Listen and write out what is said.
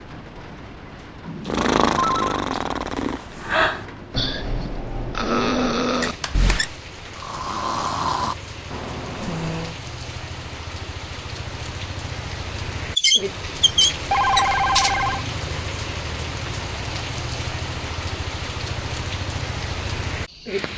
Wait.